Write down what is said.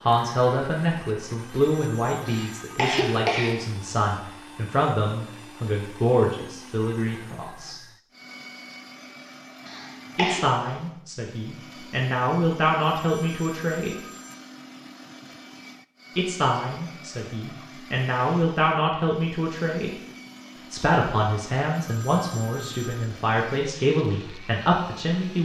Hans held up a necklace of blue and white beads that glistened like jewels in the sun. In front of them hung a gorgeous filigree cross. "It's thine," said he, "and now wilt thou not help me to a trade?" "It's thine," said he, "and now wilt thou not help me to a trade?" Spat upon his hands, and once more, stooping in the fireplace, gave a leap, and up the chimney he